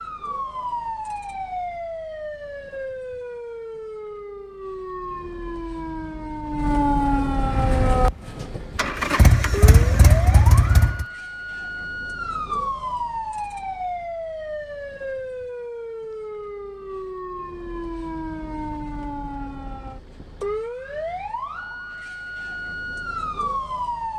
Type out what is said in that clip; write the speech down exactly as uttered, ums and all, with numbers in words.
(no speech)